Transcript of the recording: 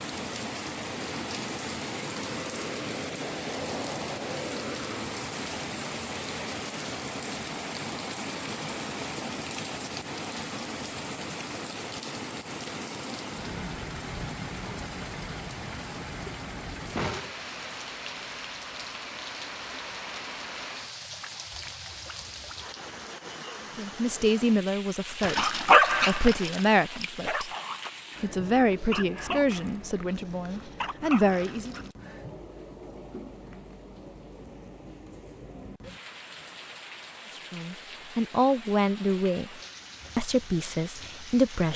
Miss Daisy Miller was a flirt, a pretty American flirt. "It's a very pretty excursion," said Winterbourne, "and very easy to..." And all went their way, masterpieces in the brush